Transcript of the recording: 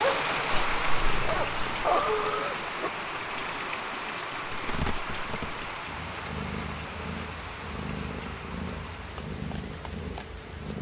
(no speech)